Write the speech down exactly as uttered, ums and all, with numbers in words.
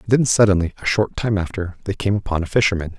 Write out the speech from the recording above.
Then suddenly, a short time after, they came upon a fisherman,